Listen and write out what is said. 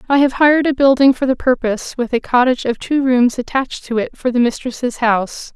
I have hired a building for the purpose, with a cottage of 2 rooms attached to it for the mistress's house.